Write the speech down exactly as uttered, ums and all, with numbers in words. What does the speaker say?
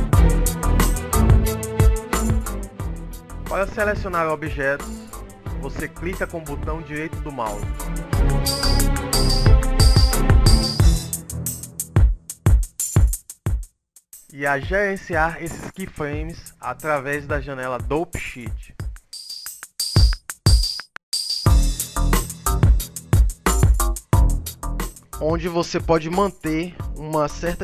Para selecionar objetos, você clica com o botão direito do mouse. E a gerenciar esses keyframes através da janela Dope Sheet. Onde você pode manter uma certa